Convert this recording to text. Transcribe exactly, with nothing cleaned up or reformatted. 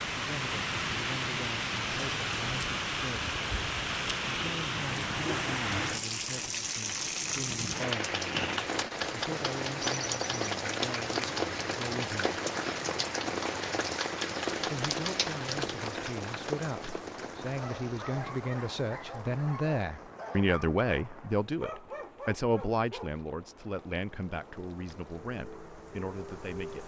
saying that he was going to begin the search then and there. Any other way, they'll do it, and so oblige landlords to let land come back to a reasonable rent in order that they may get